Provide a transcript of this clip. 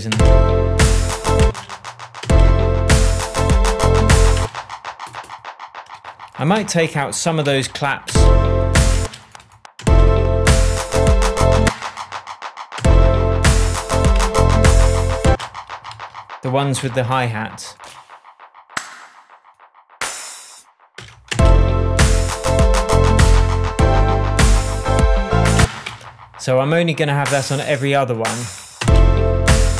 reason. I might take out some of those claps. The ones with the hi-hats. So I'm only going to have that on every other one.